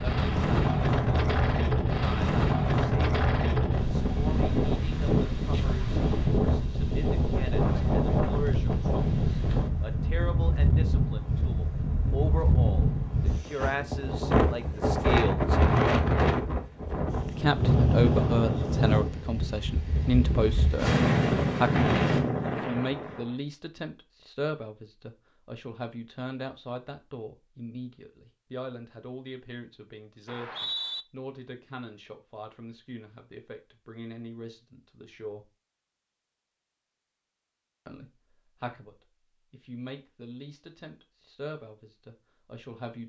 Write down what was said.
Into cannons and a flourish of trumps, a terrible and disciplined tumult. Over all, the cuirasses, like the scales, hung. The captain overheard the tenor of the conversation and interposed sternly. "Hakkabut, if you make the least attempt to disturb our visitor, I shall have you turned outside that door immediately." The island had all the appearance of being deserted, nor did a cannon shot fired from the schooner have the effect of bringing any resident to the shore. "Hakkabut, if you make the least attempt to disturb our visitor, I shall have you